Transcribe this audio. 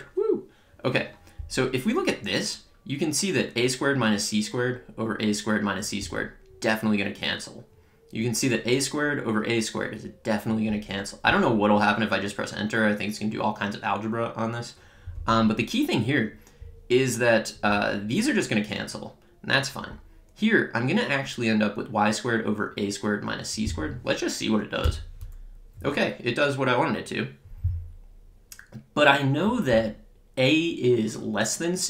Woo! Okay, so if we look at this, you can see that a squared minus c squared over a squared minus c squared definitely going to cancel. You can see that a squared over a squared is definitely going to cancel. I don't know what will happen if I just press enter. I think it's going to do all kinds of algebra on this. But the key thing here is that these are just going to cancel, and that's fine. Here, I'm going to actually end up with y squared over a squared minus c squared. Let's just see what it does. Okay, it does what I wanted it to. But I know that a is less than c.